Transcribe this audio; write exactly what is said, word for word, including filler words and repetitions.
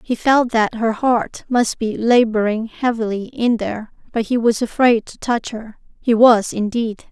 He felt that her heart must be laboring heavily in there, but he was afraid to touch her. He was, indeed.